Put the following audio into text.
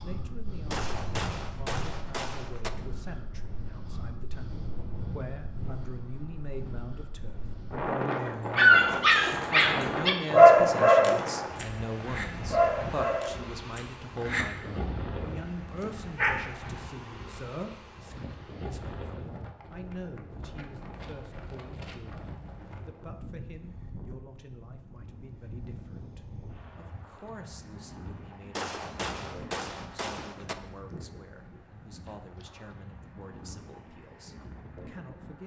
Later in the afternoon Violet found her way to a cemetery outside the town, where, under a newly made mound of turf, lay a young widow. She coveted no man's possessions and no woman's, but she was minded to hold by her. "A young person wishes to see you, sir," said his father. "I know that he was the first cause of your life, and that but for him your lot in life might have been very different." Of course Lucy would be made over to Mr. Williamson, whose mother lived in Warwick Square, and whose father was chairman of the Board of Civil Appeals. "I cannot forgive